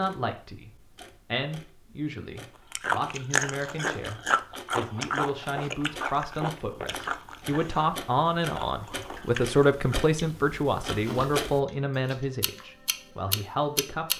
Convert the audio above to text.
not like tea, and, usually, rocking his American chair, his neat little shiny boots crossed on the footrest, he would talk on and on, with a sort of complacent virtuosity wonderful in a man of his age, while he held the cup